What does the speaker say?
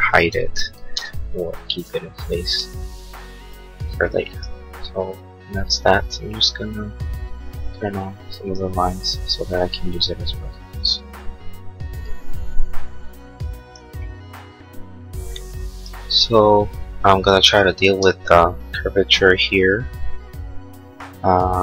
hide it or keep it in place for later. So that's that. I'm just gonna turn on some of the lines so that I can use it as reference. So I'm gonna try to deal with the curvature here.